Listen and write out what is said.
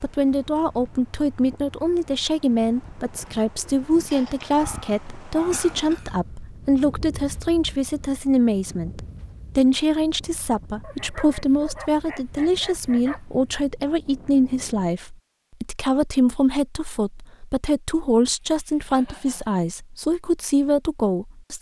But when the door opened to admit not only the Shaggy Man, but Scraps the Woozy and the Glass Cat, Dorothy jumped up and looked at her strange visitors in amazement. Then she arranged his supper, which proved the most varied and delicious meal Ocho had ever eaten in his life. It covered him from head to foot, but had 2 holes just in front of his eyes, so he could see where to go.